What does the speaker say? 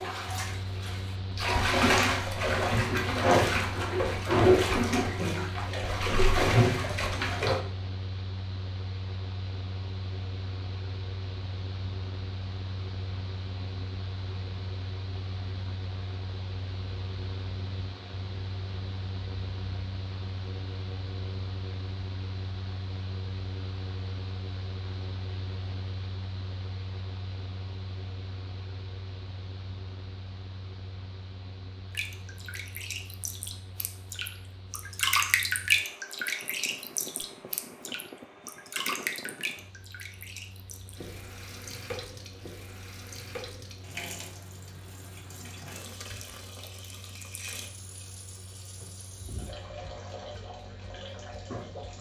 (no speech)